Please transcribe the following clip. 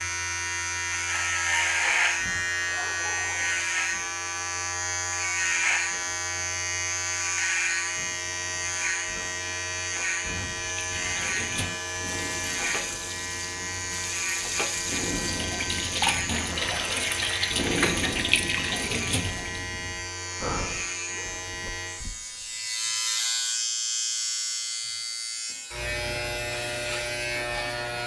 (no speech)